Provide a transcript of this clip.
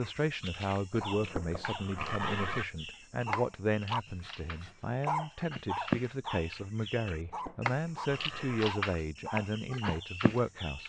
illustration of how a good worker may suddenly become inefficient, and what then happens to him. I am tempted to give the case of McGarry, a man 32 years of age and an inmate of the workhouse.